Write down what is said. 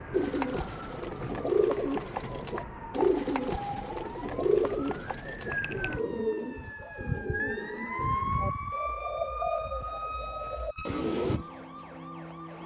(no speech)